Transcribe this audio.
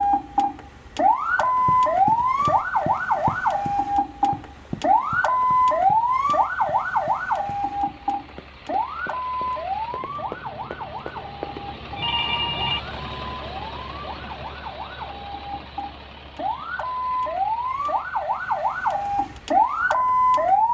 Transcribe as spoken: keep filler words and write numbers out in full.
(no speech)